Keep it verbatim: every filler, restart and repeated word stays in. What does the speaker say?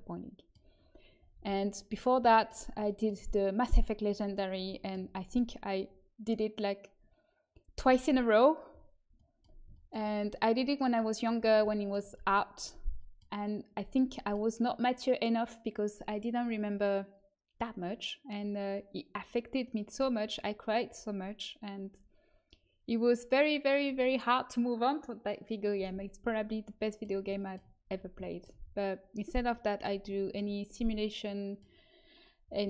pointing. And before that, I did the Mass Effect Legendary, and I think I did it like twice in a row. And I did it when I was younger, when it was out. And I think I was not mature enough because I didn't remember that much. And uh, it affected me so much. I cried so much. And it was very, very, very hard to move on to that video game. It's probably the best video game I've ever played. But instead of that, I do any simulation and